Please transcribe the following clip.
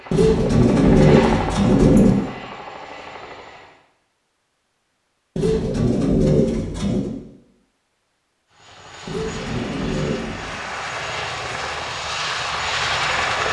(no speech)